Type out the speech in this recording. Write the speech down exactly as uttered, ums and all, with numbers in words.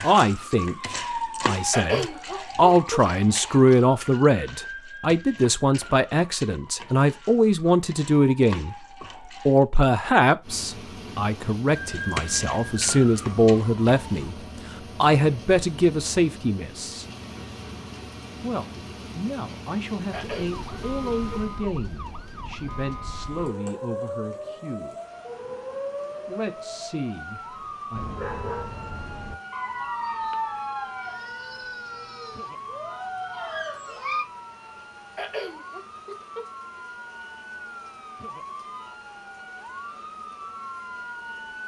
I think, I said, I'll try and screw it off the red. I did this once by accident, and I've always wanted to do it again. Or perhaps, I corrected myself as soon as the ball had left me, I had better give a safety miss. Well, now I shall have to aim all over again. She bent slowly over her cue. Let's see. I...